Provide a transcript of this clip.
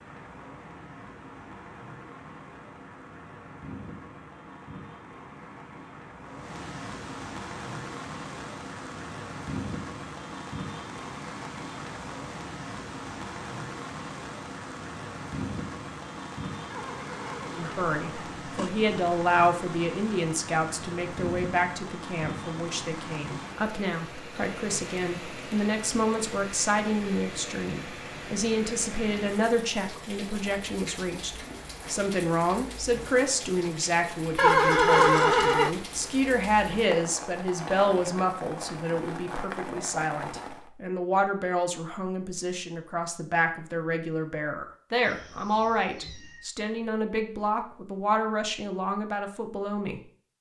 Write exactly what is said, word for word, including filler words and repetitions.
Hurry, for he had to allow for the Indian scouts to make their way back to the camp from which they came. "Up now," cried Chris again, and the next moments were exciting in the extreme, as he anticipated another check when the projection was reached. "Something wrong?" said Chris, doing exactly what he had been told not to do. Skeeter had his, but his bell was muffled so that it would be perfectly silent, and the water barrels were hung in position across the back of their regular bearer. "There, I'm all right. Standing on a big block with the water rushing along about a foot below me."